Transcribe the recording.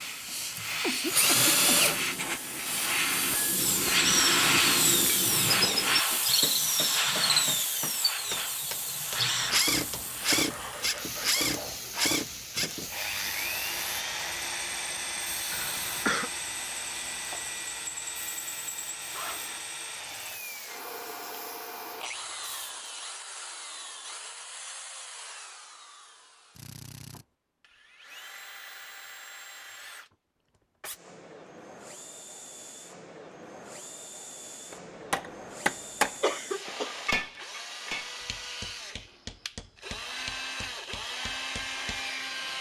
(no speech)